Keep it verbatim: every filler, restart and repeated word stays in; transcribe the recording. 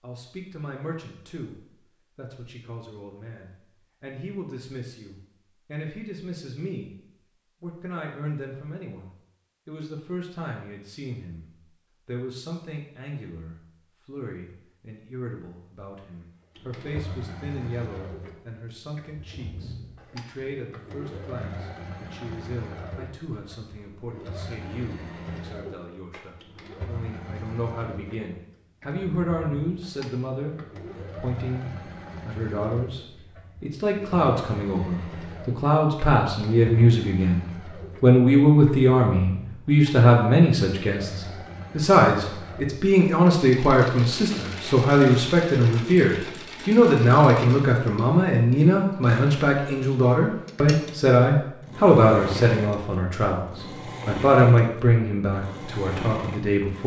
I'll speak to my merchant too," that's what she calls her old man, "and he will dismiss you. And if he dismisses me, what can I earn then from anyone?" It was the first time he had seen him. There was something angular, flurried, and irritable about him. Her face was thin and yellow, and her sunken cheeks betrayed at the first glance that she was ill. "I too have something important to say to you," observed Alyosha, "only I don't know how to begin." "Have you heard our news?" said the mother, pointing at her daughters. "It's like clouds coming over. The clouds pass and we have music again. When we were with the army we used to have many such guests. Besides, it's being honestly acquired from a sister, so highly respected and revered. Do you know that now I can look after Mamma and Nina, my hunchback angel daughter?" said I. "How about our setting off on our travels? I thought I might bring him back to our talk of the day before.